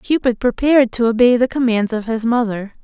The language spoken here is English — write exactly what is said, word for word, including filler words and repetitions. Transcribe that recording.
Cupid prepared to obey the commands of his mother.